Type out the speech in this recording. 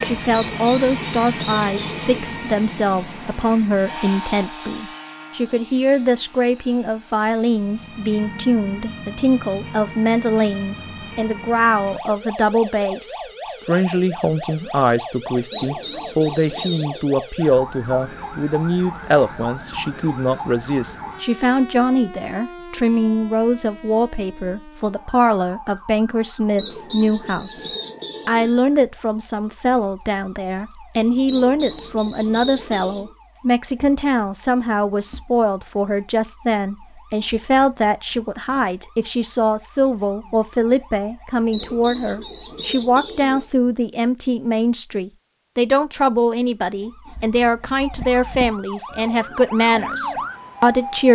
She felt all those dark eyes fix themselves upon her intently. She could hear the scraping of violins being tuned, the tinkle of mandolins, and the growl of a double bass. Strangely haunting eyes to Christie, for they seemed to appeal to her with a mute eloquence she could not resist. She found Johnny there, trimming rolls of wallpaper for the parlor of Banker Smith's new house. "I learned it from some fellow down there, and he learned it from another fellow." Mexican Town somehow was spoiled for her just then, and she felt that she would hide if she saw Silvio or Felipe coming toward her. She walked down through the empty main street. "They don't trouble anybody, and they are kind to their families and have good manners," nodded cheerfully